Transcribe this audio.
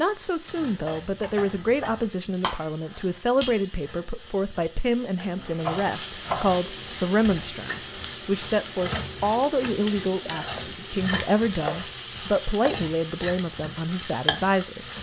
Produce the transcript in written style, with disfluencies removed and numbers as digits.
Not so soon, though, but that there was a great opposition in the Parliament to a celebrated paper put forth by Pym and Hampden and the rest, called the Remonstrance, which set forth all the illegal acts the king had ever done, but politely laid the blame of them on his bad advisers.